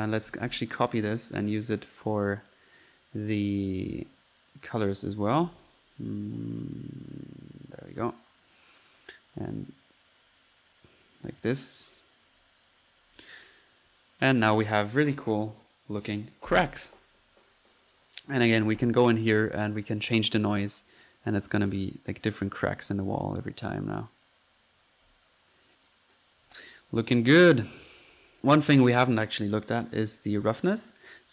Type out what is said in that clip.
Let's actually copy this and use it for the colors as well. There we go. And like this. And now we have really cool looking cracks. And again, we can go in here and we can change the noise, and it's going to be like different cracks in the wall every time now. Looking good. One thing we haven't actually looked at is the roughness.